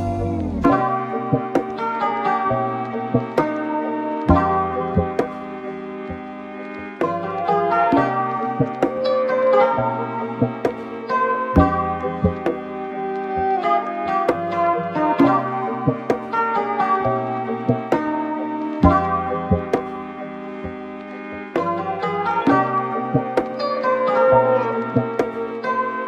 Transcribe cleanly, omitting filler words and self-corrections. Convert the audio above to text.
(no speech)